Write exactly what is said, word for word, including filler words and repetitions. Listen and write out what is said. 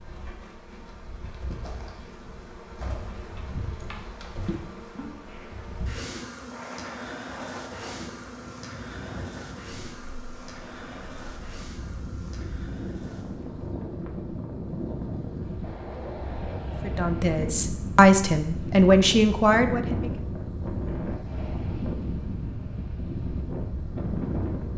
For Dantes, surprised him, and when she inquired what had become